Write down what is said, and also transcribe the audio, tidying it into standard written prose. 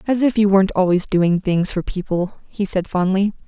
As if you weren't always doing things for people, he said fondly.